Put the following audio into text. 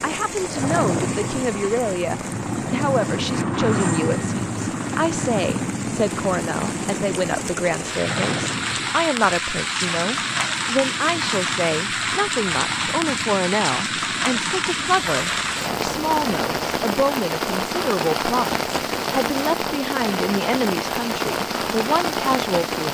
I happen to know the King of Euralia. However, she's chosen you, it seems. I say, said Coronel, as they went up the grand staircase. I am not a prince, you know. Then I shall say, nothing much, only Coronel, and such a clever. Smallnose, a bowman of considerable promise, had been left behind in the enemy's country, the one casualty